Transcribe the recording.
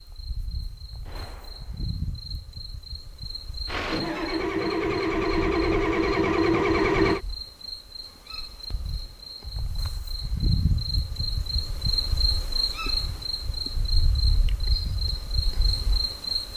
(no speech)